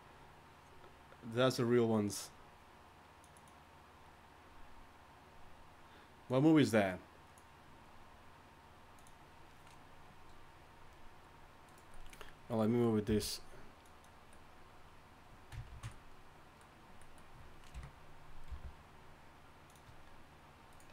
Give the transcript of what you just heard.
That's the real ones. What movie is that? Oh, let me move with this.